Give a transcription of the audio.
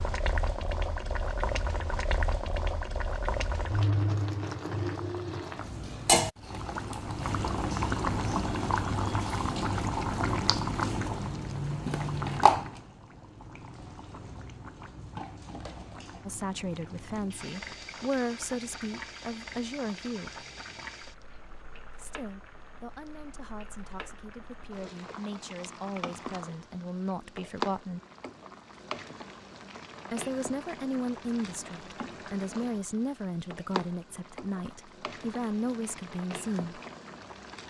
Saturated with fancy, were, so to speak, of azure hue. Still, though unknown to hearts intoxicated with purity, nature is always present and will not be forgotten. As there was never anyone in the street, and as Marius never entered the garden except at night, he ran no risk of being seen.